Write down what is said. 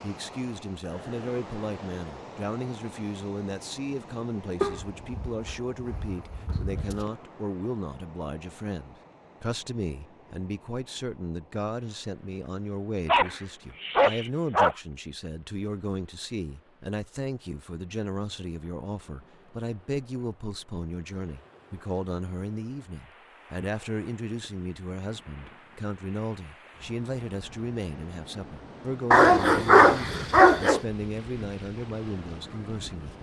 He excused himself in a very polite manner, drowning his refusal in that sea of commonplaces which people are sure to repeat when they cannot or will not oblige a friend. Trust to me, and be quite certain that God has sent me on your way to assist you. I have no objection, she said, to your going to sea, and I thank you for the generosity of your offer, but I beg you will postpone your journey. We called on her in the evening, and after introducing me to her husband, Count Rinaldi, she invited us to remain and have supper. Her going and spending every night under my windows conversing with me.